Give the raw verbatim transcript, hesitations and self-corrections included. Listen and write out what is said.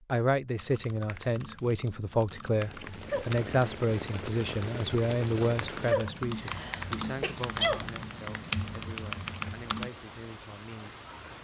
Irate, they're sitting in our tent, waiting for the fog to clear, an exasperating position as we are in the worst crevassed region. We sank above our neck felt everywhere, and in places nearly to our knees.